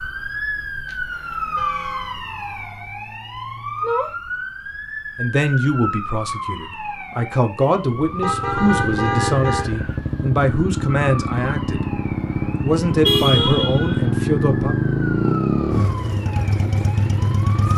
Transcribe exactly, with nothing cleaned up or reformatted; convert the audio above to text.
No. And then you will be prosecuted. I call God to witness whose was the dishonesty, and by whose commands I acted. Wasn't it by her own and Fyodor Pa-